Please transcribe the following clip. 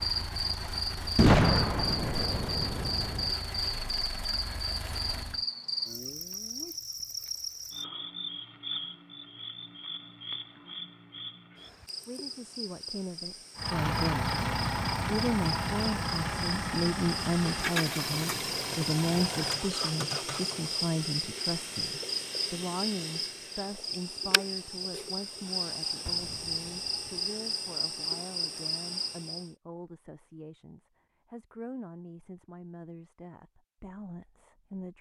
Waiting to see what came of it. Even my foreign accent made me unintelligible, with a man's suspicion disinclined him to trust me. The longing thus inspired to look once more at the old dream, to live for a while again among the old associations, has grown on me since my mother's death. Balance in the